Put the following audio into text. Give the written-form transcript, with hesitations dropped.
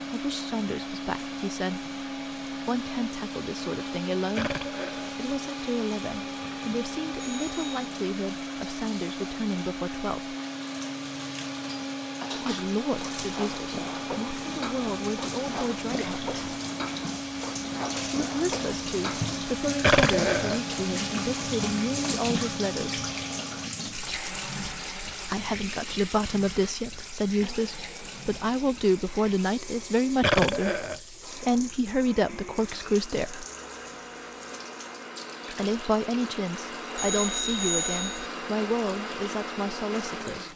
"I wish Saunders was back," he said. "One can't tackle this sort of thing alone." It was after 11, and there seemed little likelihood of Saunders returning before 12. "Good Lord," said Eustace, "what in the world were the old boy driving at?" He was listless, too, preferring others to read to him and dictating nearly all his letters. "I haven't got to the bottom of this yet," said Eustace, "but I will do before the night is very much older," and he hurried up the corkscrew stair. "And if by any chance I don't see you again, my will is at my solicitors.